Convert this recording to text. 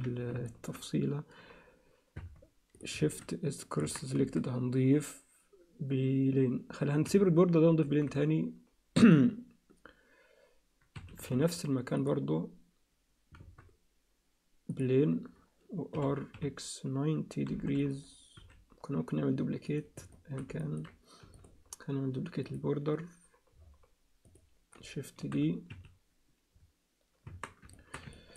التفصيلة. شيفت اس كروس سيلكتد هنضيف بلين، هنسيب البوردة ده ونضيف بلين تاني في نفس المكان برضو بلين و RX 90 degrees. ممكن نعمل دوبليكيت كان نعمل دوبليكيت البوردر، شيفت دي